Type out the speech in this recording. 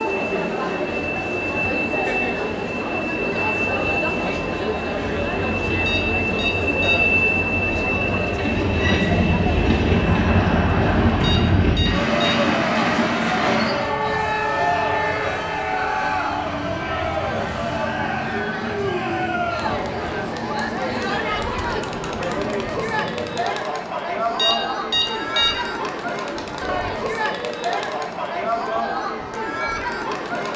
(no speech)